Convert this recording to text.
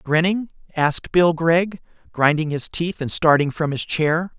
"Grinning?" asked Bill Gregg, grinding his teeth and starting from his chair.